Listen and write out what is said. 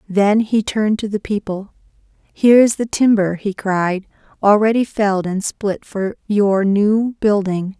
Then he turned to the people. "Here is the timber," he cried, "already felled and split for your new building.